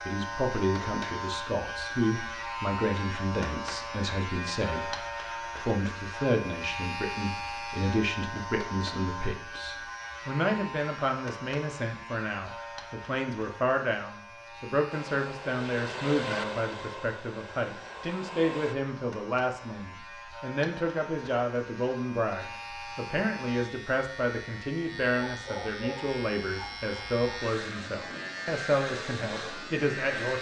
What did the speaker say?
It is properly the country of the Scots, who, migrating from thence, as has been said, formed the third nation in Britain, in addition to the Britons and the Picts. We might have been upon this main ascent for an hour. The plains were far down, the broken surface down there smooth now by the perspective of height. Tim stayed with him till the last moment, and then took up his job at the Golden Briar, apparently as depressed by the continued barrenness of their mutual labours as Philip was himself. As Philip can help, it is at your